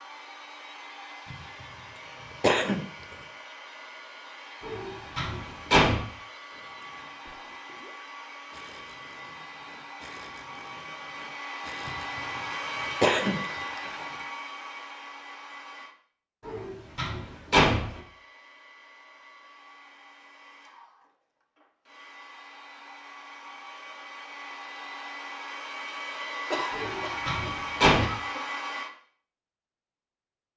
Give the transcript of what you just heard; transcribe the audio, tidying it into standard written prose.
(no speech)